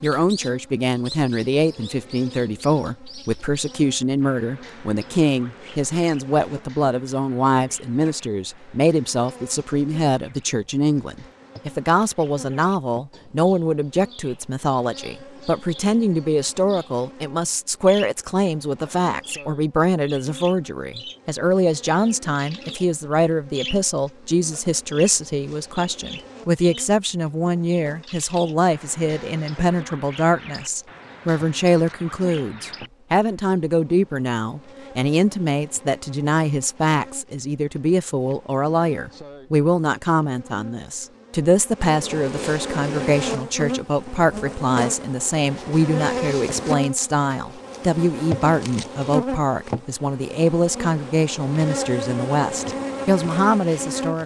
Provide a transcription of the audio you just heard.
Your own church began with Henry VIII in 1534, with persecution and murder, when the king, his hands wet with the blood of his own wives and ministers, made himself the supreme head of the church in England. If the gospel was a novel, no one would object to its mythology. But pretending to be historical, it must square its claims with the facts, or be branded as a forgery. As early as John's time, if he is the writer of the epistle, Jesus' historicity was questioned. With the exception of 1 year, his whole life is hid in impenetrable darkness. Reverend Shaler concludes, "Haven't time to go deeper now," and he intimates that to deny his facts is either to be a fool or a liar. We will not comment on this. To this, the pastor of the First Congregational Church of Oak Park replies in the same "we do not care to explain" style. W.E. Barton of Oak Park is one of the ablest congregational ministers in the West. Hills Muhammad is historically